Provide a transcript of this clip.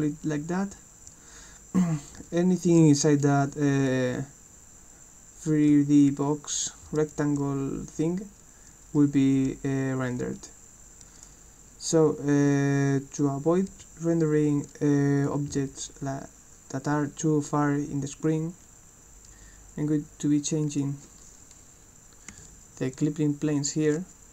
like that. Anything inside that 3D box rectangle thing will be rendered. So to avoid rendering objects that are too far in the screen, I'm going to be changing the clipping planes here